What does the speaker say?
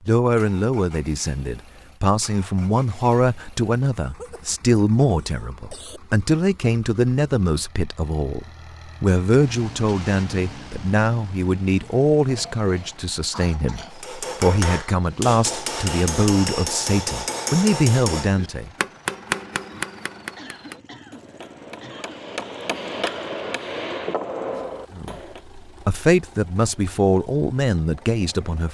Lower and lower they descended, passing from one horror to another, still more terrible, until they came to the nethermost pit of all, where Virgil told Dante that now he would need all his courage to sustain him, for he had come at last to the abode of Satan. When they beheld Dante, a fate that must befall all men that gazed upon her